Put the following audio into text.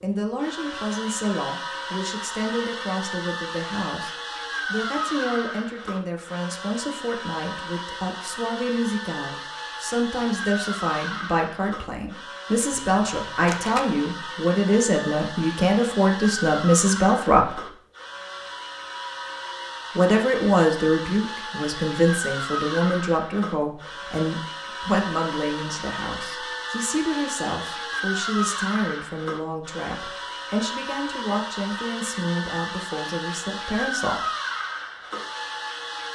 In the large imposing salon, which extended across the width of the house, the Ratignolle entertained their friends once a fortnight with a soirée musicale, sometimes diversified by card playing. Mrs. Belthrop, I tell you what it is, Edna, you can't afford to snub Mrs. Belthrop. Whatever it was, the rebuke was convincing, for the woman dropped her hoe and went mumbling into the house. She seated herself, for she was tired from the long tramp, and she began to rock gently and smooth out the folds of her silk parasol.